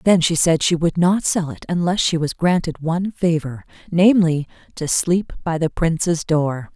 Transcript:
Then she said she would not sell it unless she was granted one favor, namely, to sleep by the prince's door.